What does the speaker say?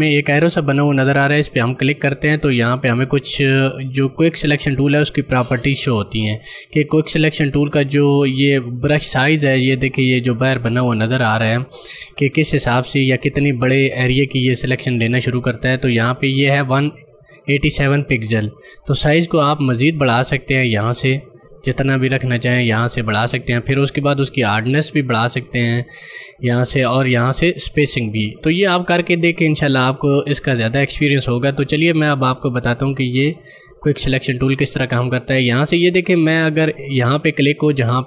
एक एरो सा बना हुआ नज़र आ रहा है, इस पर हम क्लिक करते हैं तो यहाँ पे हमें कुछ जो क्विक सिलेक्शन टूल है उसकी प्रॉपर्टीज शो होती हैं कि क्विक सिलेक्शन टूल का जो ये ब्रश साइज़ है, ये देखिए ये जो बाहर बना हुआ नज़र आ रहा है कि किस हिसाब से या कितनी बड़े एरिया की ये सिलेक्शन लेना शुरू करता है। तो यहाँ पे ये है 187 पिक्सल। तो साइज़ को आप मज़ीद बढ़ा सकते हैं, यहाँ से जितना भी रखना चाहें यहाँ से बढ़ा सकते हैं। फिर उसके बाद उसकी हार्डनेस भी बढ़ा सकते हैं यहाँ से, और यहाँ से स्पेसिंग भी। तो ये आप करके देखें, इंशाल्लाह आपको इसका ज़्यादा एक्सपीरियंस होगा। तो चलिए मैं अब आपको बताता हूँ कि ये क्विक सिलेक्शन टूल किस तरह काम करता है। यहाँ से ये देखें, मैं अगर यहाँ पे क्लिक हो जहाँ